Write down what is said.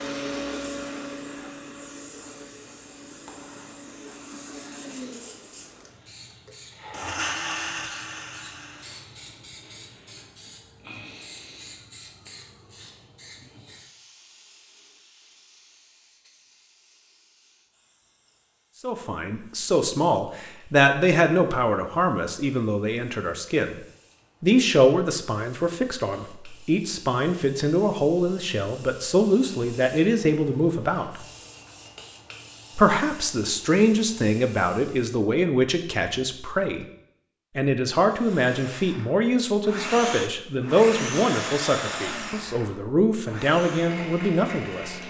So fine, so small, that they had no power to harm us even though they entered our skin. These show where the spines were fixed on. Each spine fits into a hole in the shell, but so loosely that it is able to move about. Perhaps the strangest thing about it is the way in which it catches prey. And it is hard to imagine feet more useful to the starfish than those wonderful sucker feet. Over the roof and down again would be nothing to us.